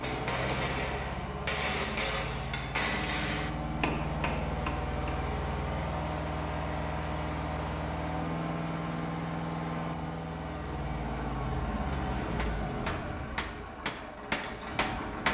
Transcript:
(no speech)